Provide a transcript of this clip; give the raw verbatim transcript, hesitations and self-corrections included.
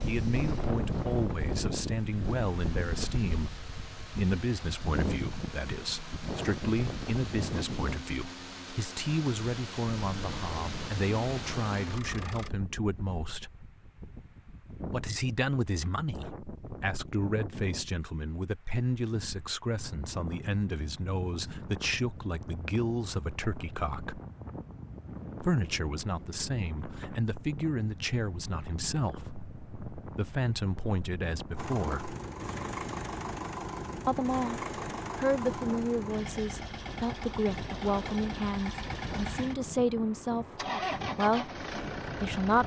He had made a point always of standing well in their esteem, in the business point of view, that is, strictly in a business point of view. His tea was ready for him on the hob, and they all tried who should help him to it most. "What has he done with his money?" asked a red-faced gentleman with a pendulous excrescence on the end of his nose that shook like the gills of a turkey-cock. Furniture was not the same, and the figure in the chair was not himself. The phantom pointed as before. Saw them all, heard the familiar voices, felt the grip of welcoming hands, and seemed to say to himself, "Well, they shall not